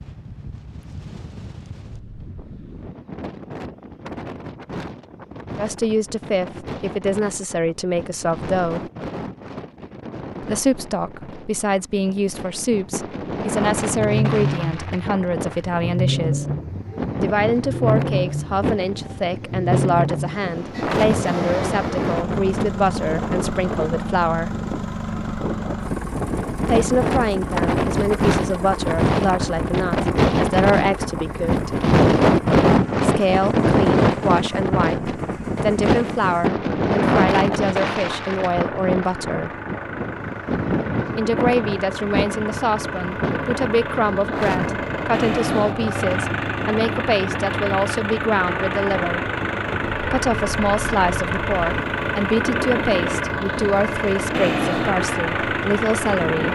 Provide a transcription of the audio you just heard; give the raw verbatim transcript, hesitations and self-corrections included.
Best to use the fifth if it is necessary to make a soft dough. The soup stock, besides being used for soups, is a necessary ingredient in hundreds of Italian dishes. Divide into four cakes half an inch thick and as large as a hand. Place them in a receptacle greased with butter and sprinkled with flour. Place in a frying pan as many pieces of butter, large like a nut, as there are eggs to be cooked. Scale, clean, wash and wipe. Then dip in flour and fry like the other fish in oil or in butter. In the gravy that remains in the saucepan, put a big crumb of bread, cut into small pieces, and make a paste that will also be ground with the liver. Cut off a small slice of the pork and beat it to a paste with two or three sprigs of parsley, little celery,